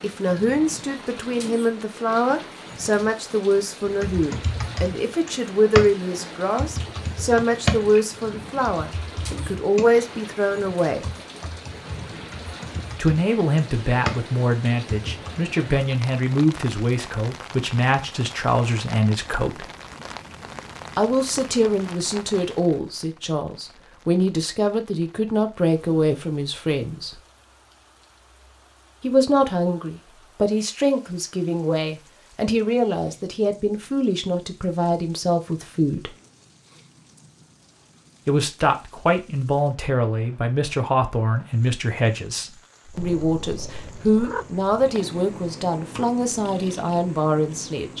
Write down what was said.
If Nahum stood between him and the flower, so much the worse for Nahum. And if it should wither in his grasp, so much the worse for the flower. It could always be thrown away. To enable him to bat with more advantage, Mr. Benyon had removed his waistcoat, which matched his trousers and his coat. "I will sit here and listen to it all," said Charles, when he discovered that he could not break away from his friends. He was not hungry, but his strength was giving way, and he realized that he had been foolish not to provide himself with food. It was stopped quite involuntarily by Mr. Hawthorne and Mr. Hedges. Henry Waters, who, now that his work was done, flung aside his iron bar and sledge.